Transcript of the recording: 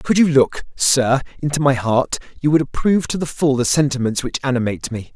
Could you look, sir, into my heart, you would approve to the full the sentiments which animate me.